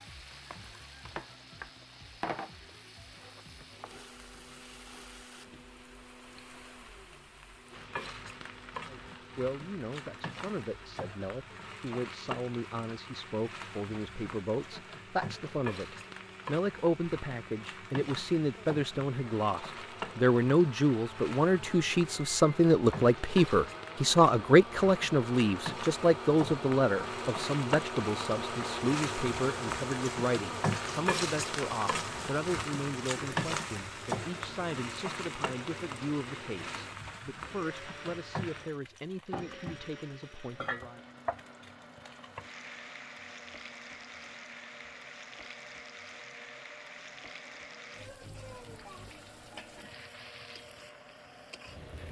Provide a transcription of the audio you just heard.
Well, you know, that's fun of it, said Nell, who went solemnly on as he spoke, holding his paper boats. That's the fun of it. Melek opened the package, and it was seen that Featherstone had lost. There were no jewels, but 1 or 2 sheets of something that looked like paper. He saw a great collection of leaves, just like those of the letter, of some vegetable substance, smooth as paper and covered with writing. Some of the best were off, but others remained an open question, and each side insisted upon a different view of the case. But first, let us see if there is anything that can be taken as a point of arrival.